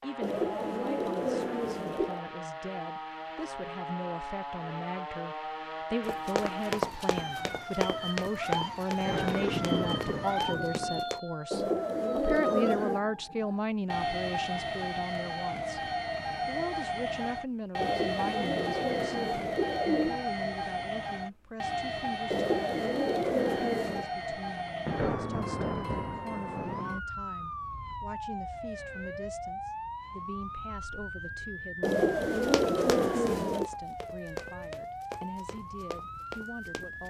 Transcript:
Even if all life on the surface of the planet was dead, this would have no effect on the Magter. They would go ahead as planned, without emotion or imagination enough to alter their set course. Apparently, there were large-scale mining operations carried on there once. The world is rich enough in minerals and mining is very simple. Napoleon, without looking, pressed 2 fingers together between them. Johnstone stood at that corner for a long time, watching the feast from a distance. The beam passed over the 2 hidden men. At the same instant, Brian fired, and as he did, he wondered what